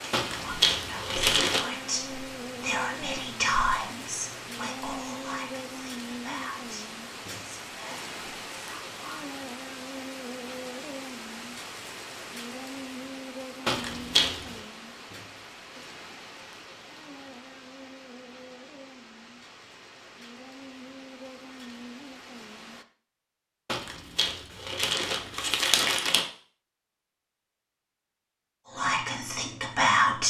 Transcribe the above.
There are many times when all I can think about is all I can think about